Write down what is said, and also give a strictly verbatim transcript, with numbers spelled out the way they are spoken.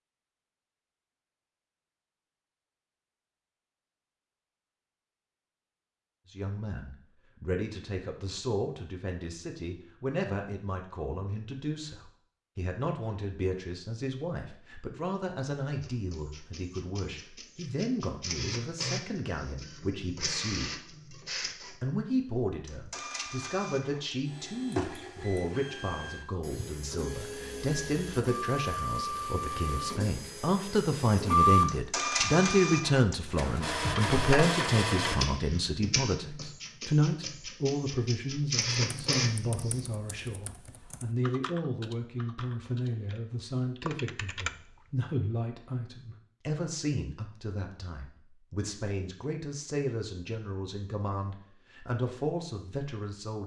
Young man, ready to take up the sword to defend his city whenever it might call on him to do so. He had not wanted Beatrice as his wife, but rather as an ideal that he could worship. He then got news of a second galleon, which he pursued, and when he boarded her, discovered that she too bore rich bars of gold and silver, destined for the treasure house of the King of Spain. After the fighting had ended, Dante returned to Florence and prepared to take his part in city politics. Tonight, all the provisions of the seven bottles are ashore, and nearly all the working paraphernalia of the scientific people. No light item ever seen up to that time, with Spain's greatest sailors and generals in command, and a force of veteran soldiers